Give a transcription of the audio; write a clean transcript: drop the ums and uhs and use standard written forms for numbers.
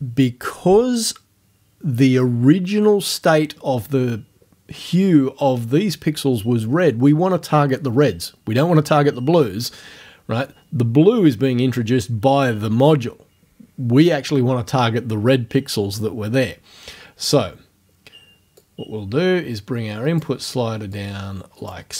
because the original state of the hue of these pixels was red, we want to target the reds. We don't want to target the blues, right? The blue is being introduced by the module. We actually want to target the red pixels that were there. So what we'll do is bring our input slider down like